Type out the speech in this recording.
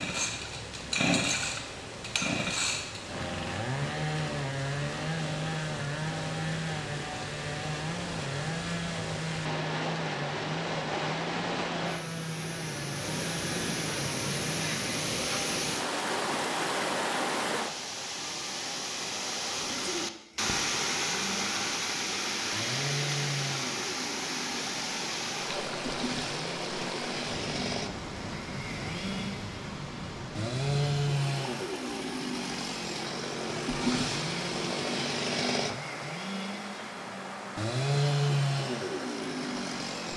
(no speech)